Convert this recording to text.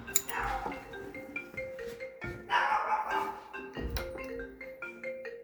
(no speech)